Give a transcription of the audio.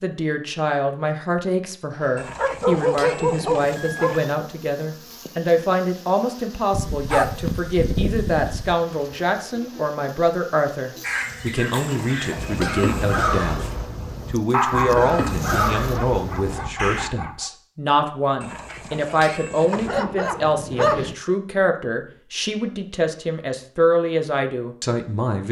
"The dear child, my heart aches for her," he remarked to his wife as they went out together, "and I find it almost impossible yet to forgive either that scoundrel Jackson or my brother Arthur." "We can only reach it through the gate out of death, to which we are all taking young and old with sure steps." "Not one. And if I could only convince Elsie of his true character, she would detest him as thoroughly as I do." "Cite my